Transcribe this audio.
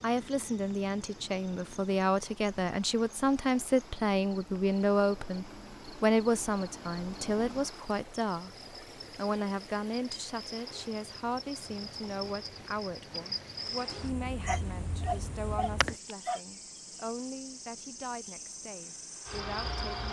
I have listened in the antechamber for the hour together, and she would sometimes sit playing with the window open, when it was summertime, till it was quite dark. And when I have gone in to shut it, she has hardly seemed to know what hour it was, what he may have meant to bestow on us his blessing, only that he died next day, without taking